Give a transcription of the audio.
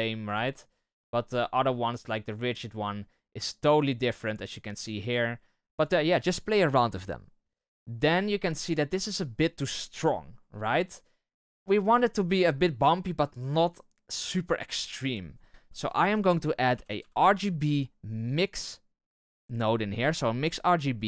same, right? But the other ones, like the rigid one, is totally different, as you can see here. But yeah, just play around with them. Then you can see that this is a bit too strong, right? We want it to be a bit bumpy, but not super extreme. So I am going to add a RGB mix node in here. So mix RGB.